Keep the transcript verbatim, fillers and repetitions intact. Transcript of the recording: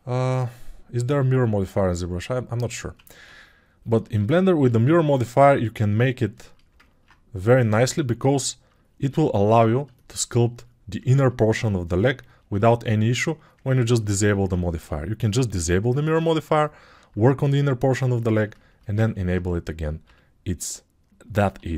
Uh, is there a mirror modifier in ZBrush? I'm, I'm not sure. But in Blender, with the mirror modifier, you can make it very nicely because it will allow you to sculpt the inner portion of the leg without any issue when you just disable the modifier. You can just disable the mirror modifier, work on the inner portion of the leg, and then enable it again. It's that easy.